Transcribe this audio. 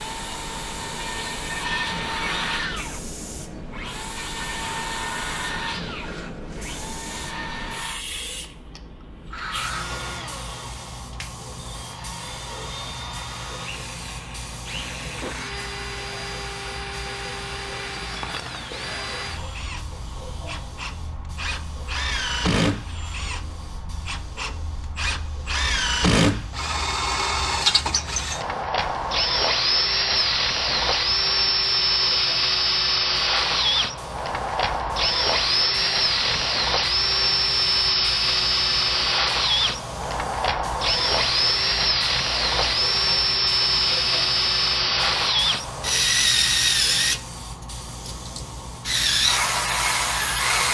(no speech)